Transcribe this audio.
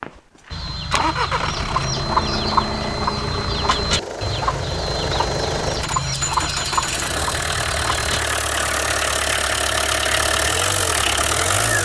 (no speech)